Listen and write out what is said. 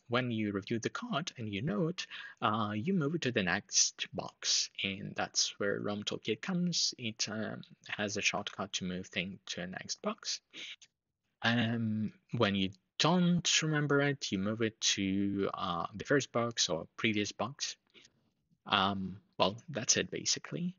when you review the card and you know it, you move it to the next box, and that's where Roam Toolkit comes. It has a shortcut to move things to the next box. When you don't remember it, you move it to the first box or previous box. Well, that's it basically.